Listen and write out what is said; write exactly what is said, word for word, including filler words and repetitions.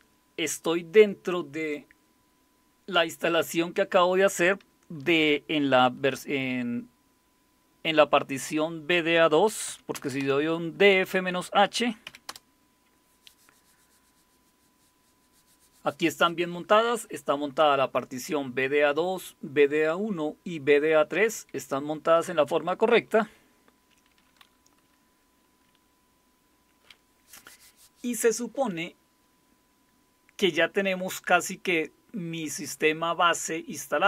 estoy dentro de la instalación que acabo de hacer de en la en, en la partición B D A dos, porque si doy un D F menos H, aquí están bien montadas. Está montada la partición B D A dos, B D A uno y B D A tres, están montadas en la forma correcta. Y se supone que ya tenemos casi que mi sistema base instalado.